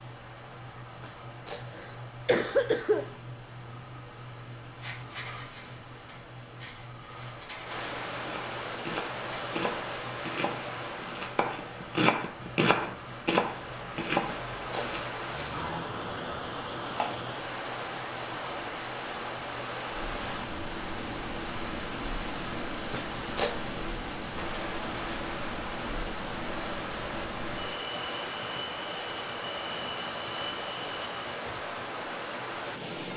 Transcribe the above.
(no speech)